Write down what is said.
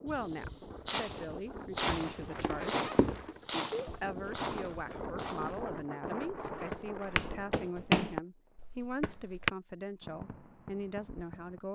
"Well now," said Billy, returning to the chart, "did you ever see a waxwork model of anatomy? I see what is passing within him. He wants to be confidential, and he doesn't know how to go